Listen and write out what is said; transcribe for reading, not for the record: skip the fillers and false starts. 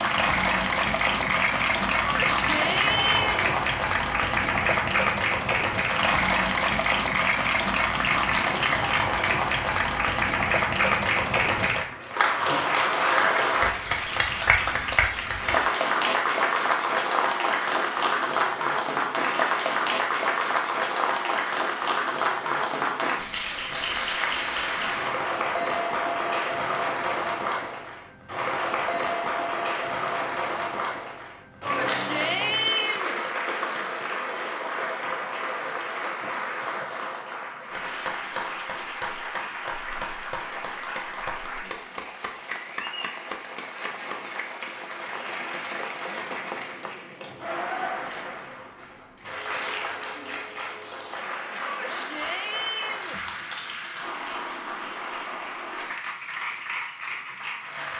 (no speech)